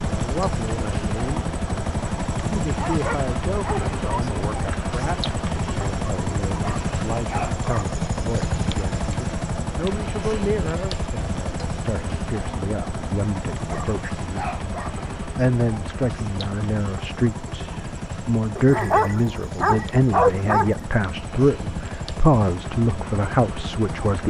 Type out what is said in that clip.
Lovely name. Let me just see if I go. It's also work out crap. Like voice again. Noticeable mirror. Starting fiercely up, the Undertaker approaches the and then striking down a narrow street, more dirty and miserable than any they had yet passed through, paused to look for the house which was the